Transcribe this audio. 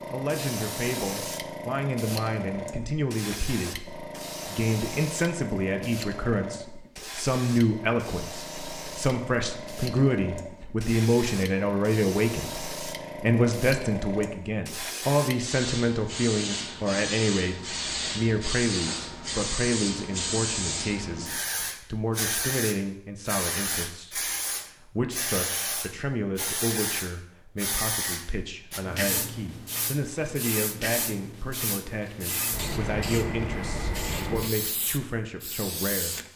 A legend or fable, lying in the mind and continually repeated, gained insensibly at each recurrence some new eloquence, some fresh congruity with the emotion it had already awakened, and was destined to wake again. All these sentimental feelings are at any rate mere preludes, but preludes in fortunate cases to more discriminating and solid interests, which such a tremulous overture may possibly pitch on a higher key. The necessity of backing personal attachment with ideal interests is what makes true friendship so rare.